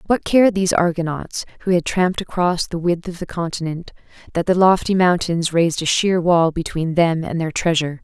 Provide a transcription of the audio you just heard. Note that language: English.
What cared these Argonauts, who had tramped across the width of the continent, that the lofty mountains raised a sheer wall between them and their treasure?